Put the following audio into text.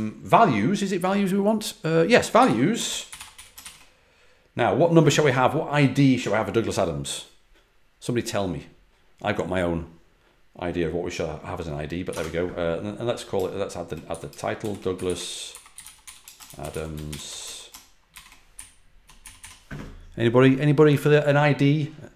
Values, is it values we want? Yes, values. Now, what number shall we have? What ID shall we have for Douglas Adams? Somebody tell me. I've got my own idea of what we shall have as an ID, but there we go. And let's call it, let's add the title, Douglas Adams. Anybody for an ID?